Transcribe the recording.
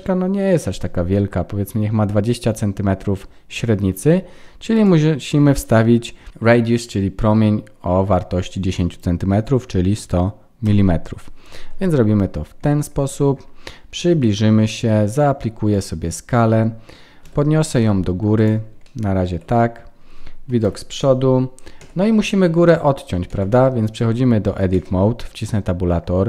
no nie jest aż taka wielka, powiedzmy niech ma 20 cm średnicy, czyli musimy wstawić radius, czyli promień o wartości 10 cm, czyli 100 mm. Więc robimy to w ten sposób. Przybliżymy się, zaaplikuję sobie skalę, podniosę ją do góry, na razie tak, widok z przodu, no i musimy górę odciąć, prawda? Więc przechodzimy do Edit Mode, wcisnę tabulator,